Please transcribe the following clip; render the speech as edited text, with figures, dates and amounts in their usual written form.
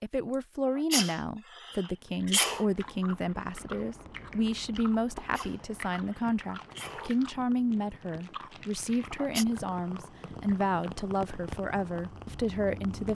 If it were Florina now, said the king, or the king's ambassadors, we should be most happy to sign the contract. King Charming met her, received her in his arms, and vowed to love her forever, lifted her into the